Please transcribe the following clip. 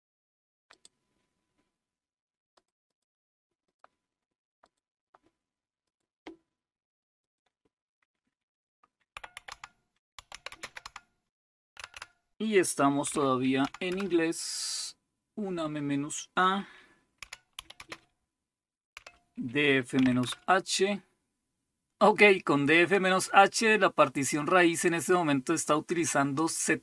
Y estamos todavía en inglés. Una M menos A. DF menos H. Ok, con DF menos H la partición raíz en este momento está utilizando 70.